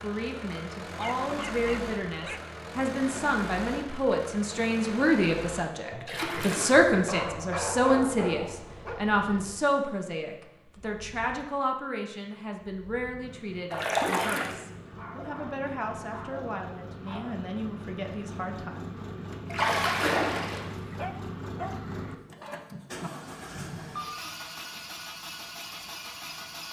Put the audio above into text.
Bereavement, in all its varied bitterness, has been sung by many poets in strains worthy of the subject. But circumstances are so insidious, and often so prosaic, that their tragical operation has been rarely treated as reverse. You'll have a better house after a while, Antonia, and then you will forget these hard times.